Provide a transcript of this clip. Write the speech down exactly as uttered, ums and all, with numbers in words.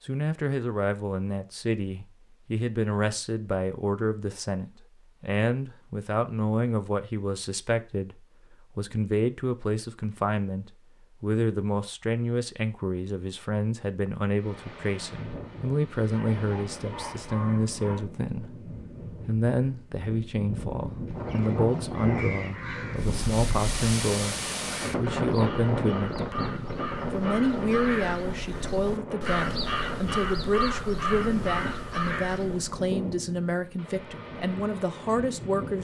Soon after his arrival in that city, he had been arrested by order of the Senate, and, without knowing of what he was suspected, was conveyed to a place of confinement, whither the most strenuous enquiries of his friends had been unable to trace him. Emily presently heard his steps descending the stairs within, and then the heavy chain fall, and the bolts undraw of a small postern door, which she opened to admit the party. For many weary hours she toiled at the gun, until the British were driven back and the battle was claimed as an American victory, and one of the hardest workers